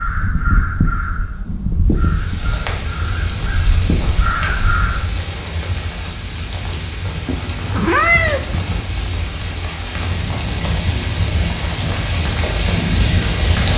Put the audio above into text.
(no speech)